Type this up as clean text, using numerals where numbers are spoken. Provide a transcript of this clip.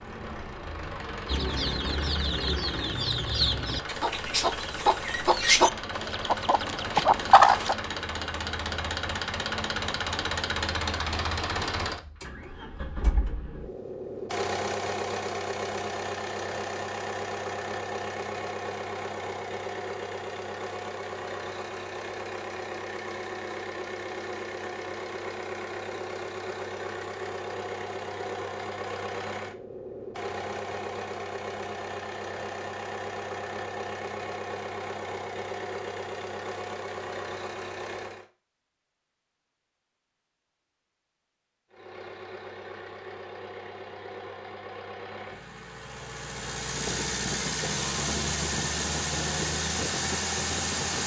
(no speech)